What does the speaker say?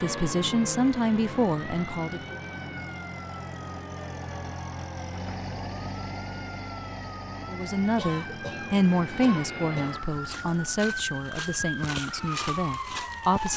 this position some time before and called it There was another and more famous courthouse post on the south shore of the St. Lawrence near Quebec, opposite